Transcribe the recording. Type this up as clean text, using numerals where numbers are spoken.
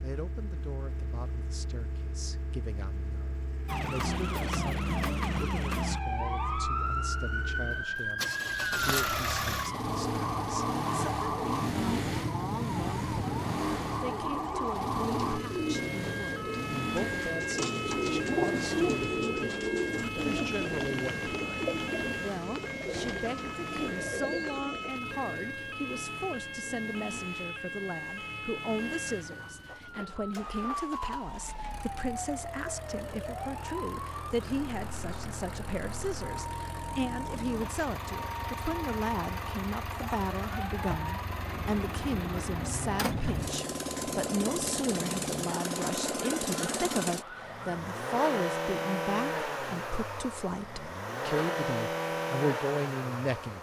I had opened the door at the bottom of the staircase, giving out the yard. I stood in the sunlight, looking at the squall of the two unsteady childish hands, two or three steps on the staircase. They came to a green patch in the wood. Both dancing each one story of the king. That is generally what we find. Well, she begged the king so long and hard, he was forced to send a messenger for the lad, who owned the scissors. And when he came to the palace, the princess asked him if it were true that he had such and such a pair of scissors, and if he would sell it to her. But when the lad came up, the battle had begun, and the king was in a sad pinch. But no sooner had the lad rushed into the thick of it than the foe was beaten back and put to flight. Carried the day, and we're going in neck and